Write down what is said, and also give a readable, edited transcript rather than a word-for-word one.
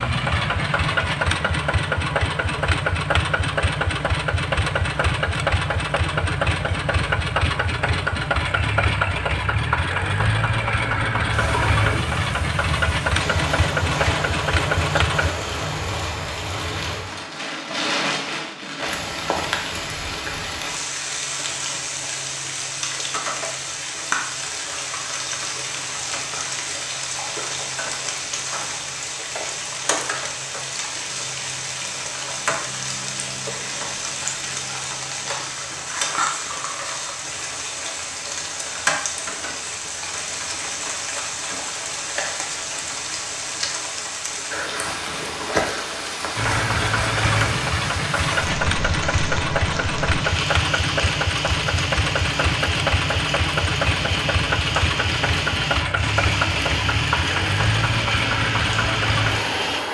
(no speech)